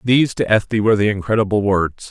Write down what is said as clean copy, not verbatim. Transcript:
These to Ethne were the incredible words.